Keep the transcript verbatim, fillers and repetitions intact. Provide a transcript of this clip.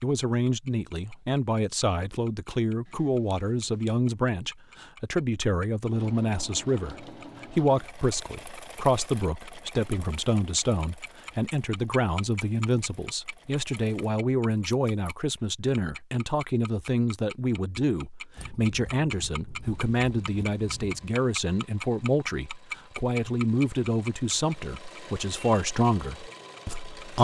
It was arranged neatly, and by its side flowed the clear, cool waters of Young's Branch, a tributary of the Little Manassas River. He walked briskly, crossed the brook, stepping from stone to stone, and entered the grounds of the Invincibles. Yesterday, while we were enjoying our Christmas dinner and talking of the things that we would do, Major Anderson, who commanded the United States garrison in Fort Moultrie, quietly moved it over to Sumter, which is far stronger.